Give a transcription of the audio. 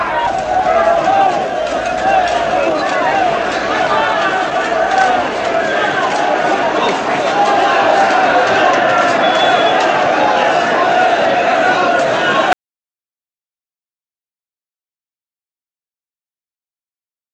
(no speech)